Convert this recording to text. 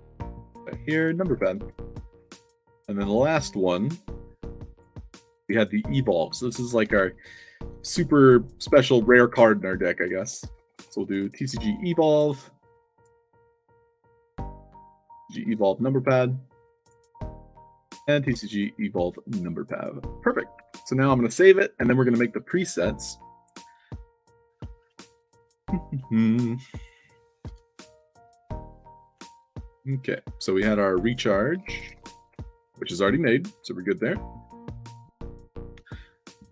Right here, number 10. And then the last one, we had the Evolve. So this is like our super special rare card in our deck, I guess. So we'll do TCG Evolve. TCG Evolve number pad. And TCG Evolve number pad. Perfect. So now I'm going to save it, and then we're going to make the presets. Okay, so we had our recharge, which is already made, so we're good there.